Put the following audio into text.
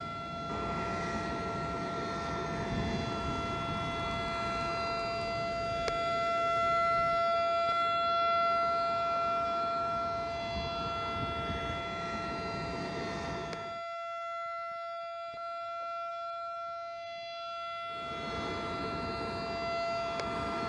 (no speech)